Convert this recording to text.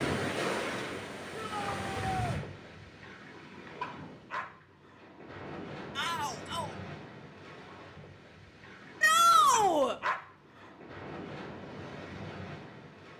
(no speech)